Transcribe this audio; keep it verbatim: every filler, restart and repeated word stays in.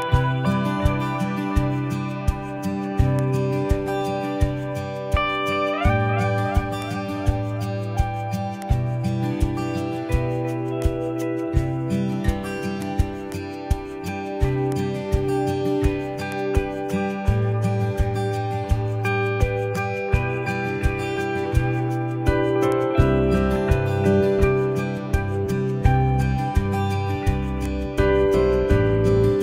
(no speech)